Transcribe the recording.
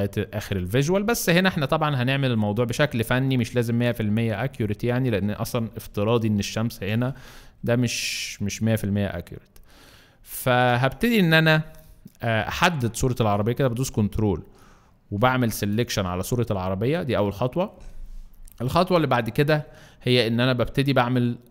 اخر الفيجوال. بس هنا احنا طبعا هنعمل الموضوع بشكل فني، مش لازم 100% اكيوريت يعني، لان اصلا افتراضي ان الشمس هنا ده مش 100% اكيوريت. فهبتدي ان انا احدد صورة العربية كده، بدوس كنترول وبعمل سيلكشن على صورة العربية، دي اول خطوة. الخطوة اللي بعد كده هي ان انا ببتدي بعمل